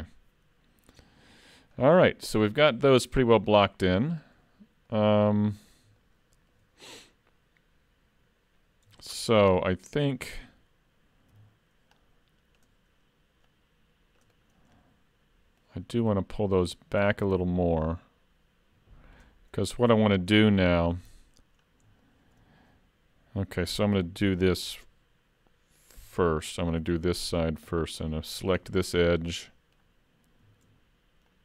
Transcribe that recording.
All right, so we've got those pretty well blocked in. So I think I do want to pull those back a little more, because what I want to do now, okay, so I'm going to do this first. I'm going to do this side first, and I'll select this edge.